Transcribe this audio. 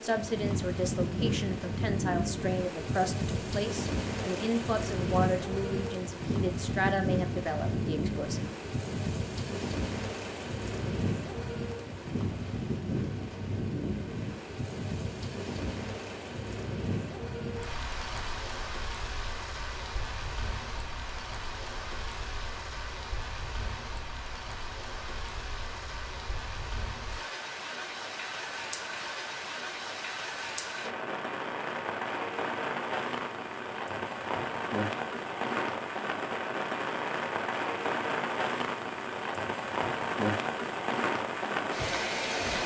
subsidence or dislocation from tensile strain of the crust took place, and the influx of water to new regions of heated strata may have developed the explosive.